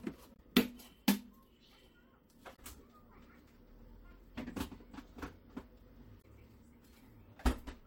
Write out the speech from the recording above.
(no speech)